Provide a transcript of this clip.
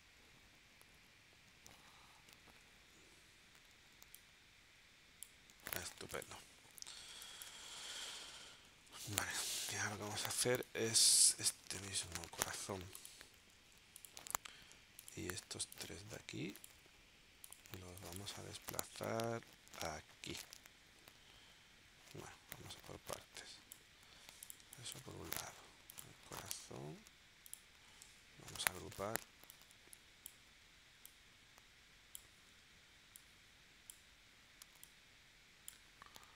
Estupendo. Vale, y ahora lo que vamos a hacer es este mismo corazón y estos tres de aquí los vamos a desplazar aquí. Bueno, vamos por partes. Eso por un lado, el corazón vamos a agrupar